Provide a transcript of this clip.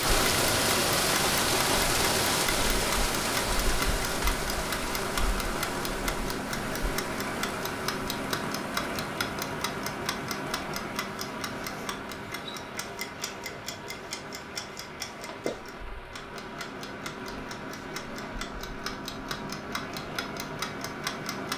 (no speech)